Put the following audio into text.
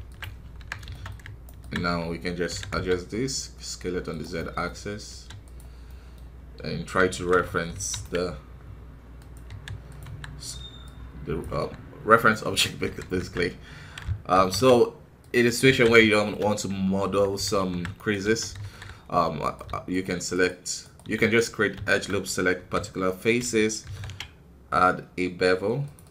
And now we can just adjust this, scale it on the Z axis, and try to reference the reference object basically. So in a situation where you don't want to model some creases, you can just create edge loop, select particular faces, add a bevel,